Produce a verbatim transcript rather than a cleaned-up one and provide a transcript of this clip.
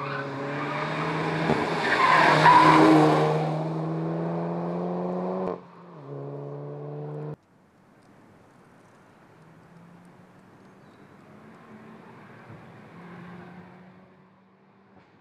(no speech)